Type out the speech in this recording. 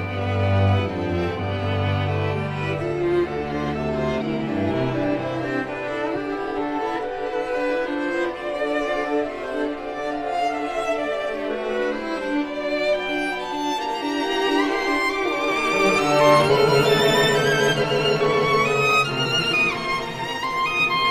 (no speech)